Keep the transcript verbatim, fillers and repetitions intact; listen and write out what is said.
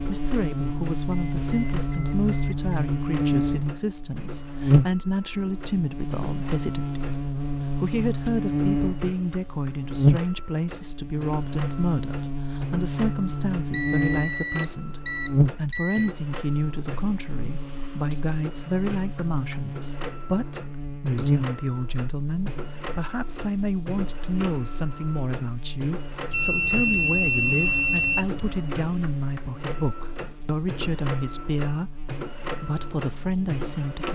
Mister Abel, who was one of the simplest and most retiring creatures in existence, and naturally timid withal, hesitated, for he had heard of people being decoyed into strange places to be robbed and murdered, under circumstances very like the present, and for anything he knew to the contrary, by guides very like the Martians. "But," resumed the old gentleman, "perhaps I may want to know something more about you, so tell me where you live, and I'll put it down in my pocket book. You're Richard on his P R, but for the friend I sent to